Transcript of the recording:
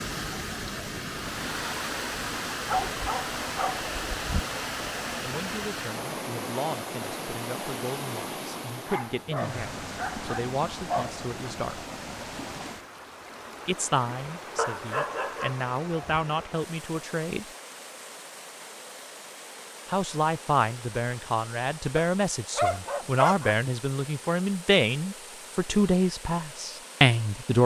When he returned, the law kings putting up for golden lines, and he couldn't get any hands, so they watched the feast till it was dark. "It's thine," said he, "and now wilt thou not help me to a trade? How shall I find the Baron Conrad to bear a message to him, when our Baron has been looking for him in vain for 2 days past?" And the